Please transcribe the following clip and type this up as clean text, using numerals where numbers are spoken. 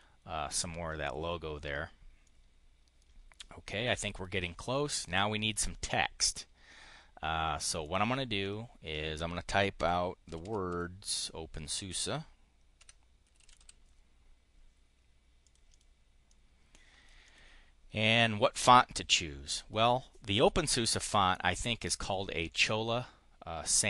some more of that logo there. Okay, I think we're getting close. Now we need some text. So what I'm going to do is I'm going to type out the words OpenSUSE. And what font to choose? Well, the OpenSUSE font I think is called a Chola San